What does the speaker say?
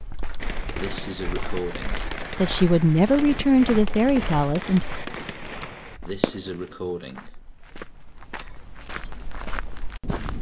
This is a recording. That she would never return to the fairy palace and... This is a recording.